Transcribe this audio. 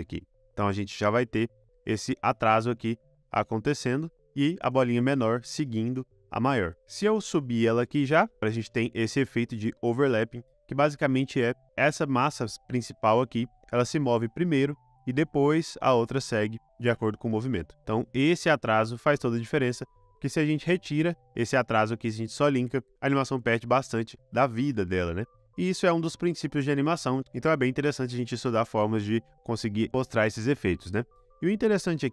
aqui. Então a gente já vai ter esse atraso aqui acontecendo e a bolinha menor seguindo a maior. Se eu subir ela aqui já, a gente tem esse efeito de overlapping, que basicamente é essa massa principal aqui, ela se move primeiro e depois a outra segue de acordo com o movimento. Então esse atraso faz toda a diferença, porque se a gente retira esse atraso aqui, se a gente só linka, a animação perde bastante da vida dela, né? E isso é um dos princípios de animação, então é bem interessante a gente estudar formas de conseguir mostrar esses efeitos, né? E o interessante aqui